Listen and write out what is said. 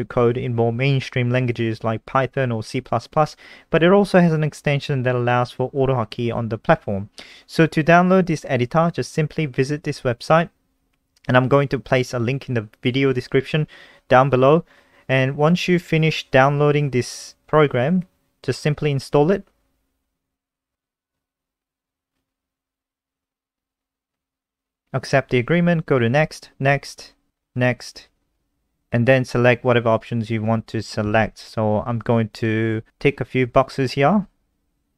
code in more mainstream languages like Python or C++, but it also has an extension that allows for AutoHotkey on the platform. So to download this editor, just simply visit this website, and I'm going to place a link in the video description down below. And once you finish downloading this program, just simply install it. Accept the agreement, go to next, next, next, and then select whatever options you want to select. So I'm going to tick a few boxes here.